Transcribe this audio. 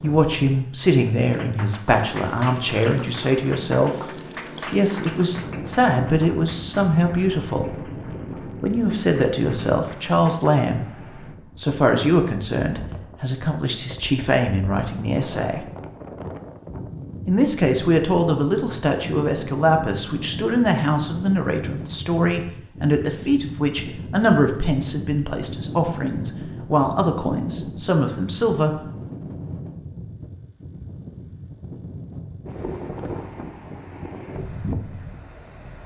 You watch him sitting there in his bachelor armchair, and you say to yourself, yes, it was sad, but it was somehow beautiful. When you have said that to yourself, Charles Lamb, so far as you are concerned, has accomplished his chief aim in writing the essay. In this case, we are told of a little statue of Aesculapius which stood in the house of the narrator of the story, and at the feet of which a number of pence had been placed as offerings, while other coins, some of them silver,